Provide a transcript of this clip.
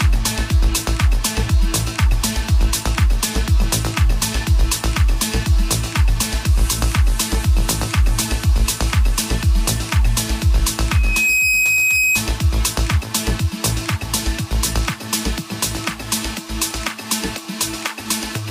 (no speech)